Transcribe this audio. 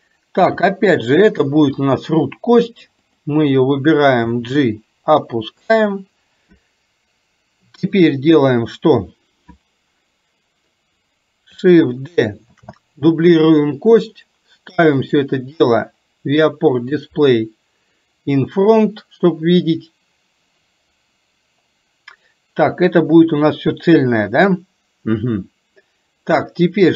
Так, опять же, это будет у нас root кость. Мы ее выбираем G, опускаем. Теперь делаем что? Shift-D. Дублируем кость. Ставим все это дело Viewport Display in Front, чтобы видеть. Так, это будет у нас все цельное, да? Угу. Так, теперь